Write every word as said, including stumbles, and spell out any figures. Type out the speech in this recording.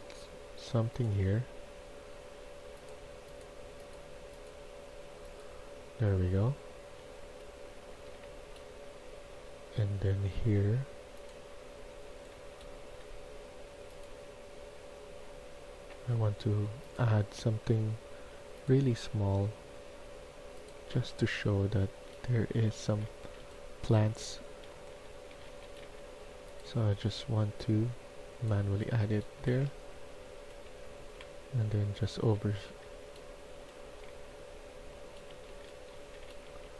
something here. There we go. And then here. I want to add something really small just to show that there is some plants. So I just want to manually add it there, and then just over